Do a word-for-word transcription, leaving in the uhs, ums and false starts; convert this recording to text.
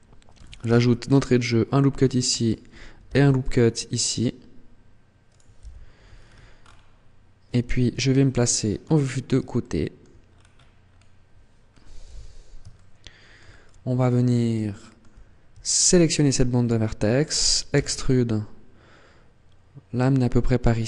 J'ajoute d'entrée de jeu un loop cut ici et un loop cut ici. Et puis je vais me placer en vue de côté. On va venir sélectionner cette bande de vertex, extrude, l'amener à peu près par ici.